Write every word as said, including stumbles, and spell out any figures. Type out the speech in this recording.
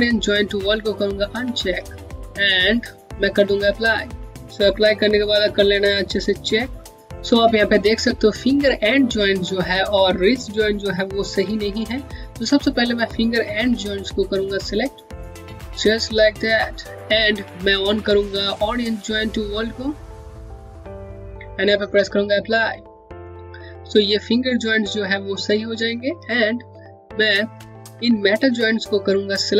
Join to world को करूँगा uncheck and मैं कर दूंगा अप्लाई। सो अप्लाई करने के बाद कर लेना है अच्छे से चेक। सो so, आप यहाँ पे देख सकते हो फिंगर एंड जॉइंट जो है और रिस्ट जॉइंट जो है वो सही नहीं है। तो सबसे पहले मैं फिंगर एंड जॉइंट्स को करूँगा select just like that and मैं ऑन करूँगा ऑडियंस जॉइन टू वर्ल्ड को एंड यहाँ पे प्रेस करूँगा अप्लाई। सो so, ये फिंगर जॉइंट्स जो है वो सही हो जाएंगे एंड मैं इन मेटल जॉइंट्स को करूँगा सिलेक्ट